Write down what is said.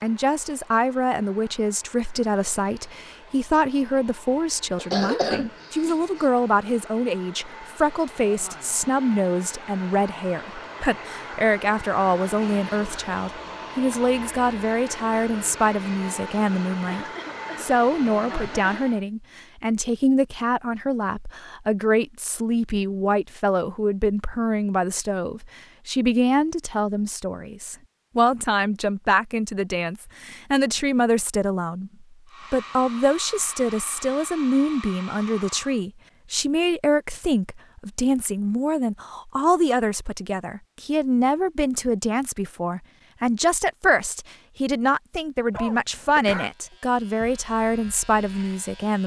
And just as Ivra and the witches drifted out of sight, he thought he heard the forest children laughing. She was a little girl about his own age, freckled-faced, snub-nosed, and red hair. But Eric, after all, was only an earth child, and his legs got very tired in spite of the music and the moonlight. So Nora put down her knitting, and taking the cat on her lap, a great sleepy white fellow who had been purring by the stove, she began to tell them stories. While Time jumped back into the dance, and the tree mother stood alone. But although she stood as still as a moonbeam under the tree, she made Eric think of dancing more than all the others put together. He had never been to a dance before, and just at first, he did not think there would be much fun in it. Got very tired in spite of the music and the